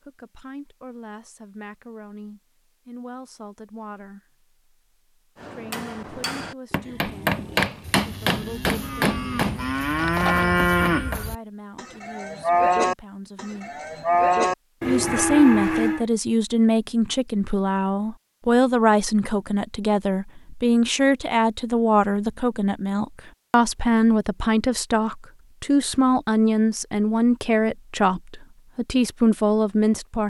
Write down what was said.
Cook a pint or less of macaroni in well-salted water. Drain and put into a stew pan with a little bit of the right amount to use for 2 pounds of meat. Use the same method that is used in making chicken pulao. Boil the rice and coconut together, being sure to add to the water the coconut milk. Saucepan with a pint of stock, 2 small onions, and 1 carrot chopped, a teaspoonful of minced parsley.